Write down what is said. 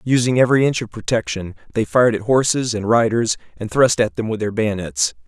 Using every inch of protection, they fired at horses and riders and thrust at them with their bayonets.